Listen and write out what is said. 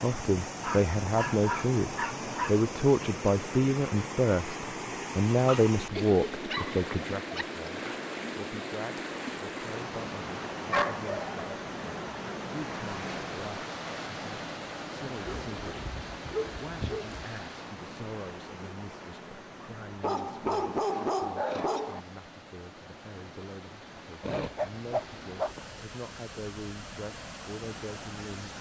Often they had had no food. They were tortured by fever and thirst, and now they must walk, if they could drag themselves, or be dragged or carried by others up the hill to the hospital. Ruth turned to Carathis and said, "Silly simpleton, why should you add to the sorrows of your mistress, crying in despair that crossing the creek from the maple field to the ferry below the hospital, and most of them have not had their wounds dressed or their broken limbs